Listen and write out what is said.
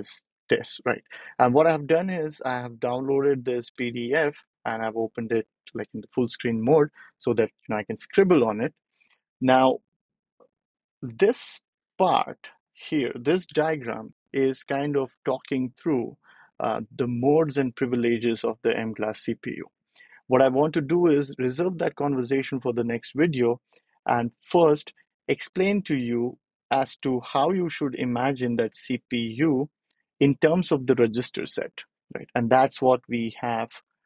this, right? And what I've done is I have downloaded this PDF and I've opened it like in the full screen mode so that I can scribble on it. Now, this part here, this diagram is kind of talking through the modes and privileges of the MGlass CPU. What I want to do is reserve that conversation for the next video and first explain to you as to how you should imagine that CPU in terms of the register set, right? And that's what we have